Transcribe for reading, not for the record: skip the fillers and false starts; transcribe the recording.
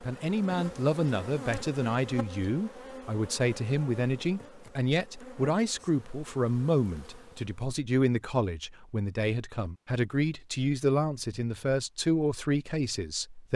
Can any man love another better than I do you? I would say to him with energy. And yet, would I scruple for a moment to deposit you in the college when the day had come, had agreed to use the lancet in the first 2 or 3 cases?